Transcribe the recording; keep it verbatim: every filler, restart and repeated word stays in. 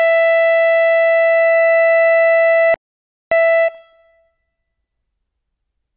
(no speech)